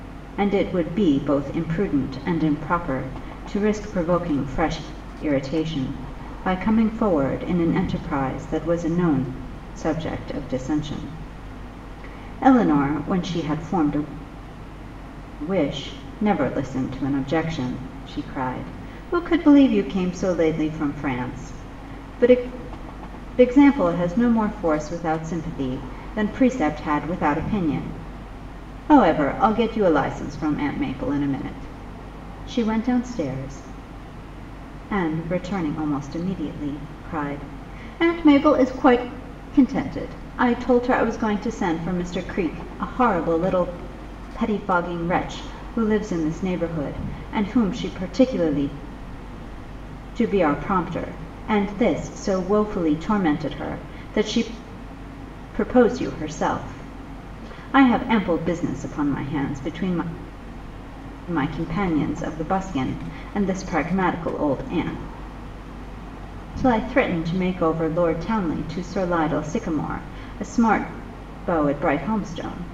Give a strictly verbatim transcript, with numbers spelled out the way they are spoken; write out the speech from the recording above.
and it would be both imprudent and improper to risk provoking fresh irritation by coming forward in an enterprise that was a known subject of dissension. Elinor, when she had formed a wish, never listened to an objection. She cried, "Who could believe you came so lately from France? But example has no more force without sympathy than precept had without opinion. However, I'll get you a license from Aunt Maple in a minute." She went downstairs, and, returning almost immediately, cried, "Aunt Maple is quite contented. I told her I was going to send for Mister Creek, a horrible little pettifogging wretch who lives in this neighbourhood, and whom she particularly to be our prompter, and this so woefully tormented her that she proposed you herself. I have ample business upon my hands between my, my companions of the buskin and this pragmatical old Anne, till I threatened to make over Lord Townley to Sir Lionel Sycamore, a smart beau at Brighthelmstone,